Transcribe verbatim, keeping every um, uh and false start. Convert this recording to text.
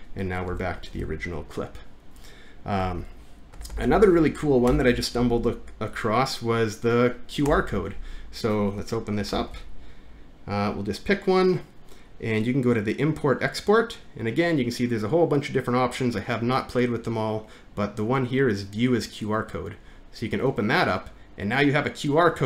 And now we're back to the original clip. Um, another really cool one that I just stumbled across was the Q R code. So let's open this up. Uh, we'll just pick one, and you can go to the import export. And again, you can see there's a whole bunch of different options. I have not played with them all, but the one here is view as Q R code. So you can open that up, and now you have a Q R code